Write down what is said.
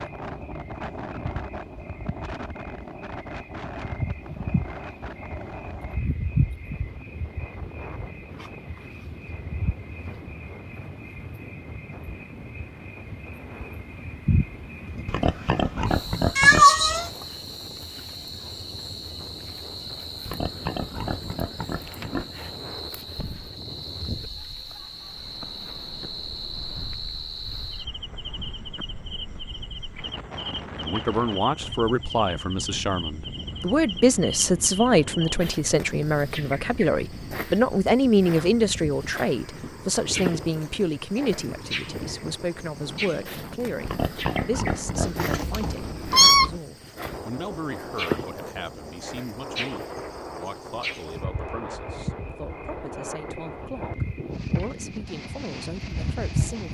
Winterbourne watched for a reply from Mrs. Charmond. The word business had survived from the 20th century American vocabulary, but not with any meaning of industry or trade, for such things being purely community activities were spoken of as work and clearing. Business simply meant fighting. That was all. When Melbury heard what had happened, he seemed much moved, walked thoughtfully about the premises. Thought proper to say 12 o'clock. All expedient followers opened their throats simultaneously.